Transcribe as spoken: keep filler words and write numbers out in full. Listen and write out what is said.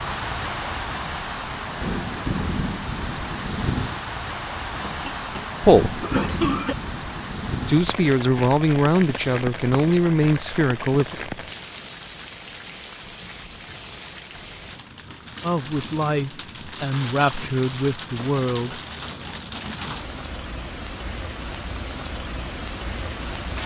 Pole. Two spheres revolving around each other can only remain spherical if... Love with life and raptured with the world.